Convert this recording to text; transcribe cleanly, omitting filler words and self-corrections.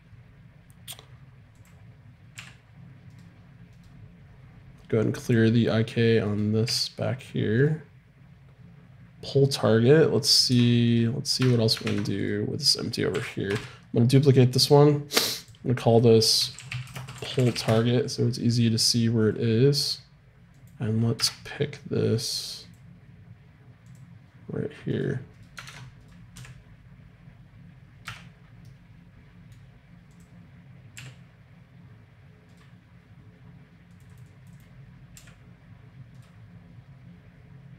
Go ahead and clear the IK on this back here. Pull target. Let's see what else we can do with this empty over here. I'm going to duplicate this one. I'm going to call this pull target so it's easy to see where it is. And let's pick this right here.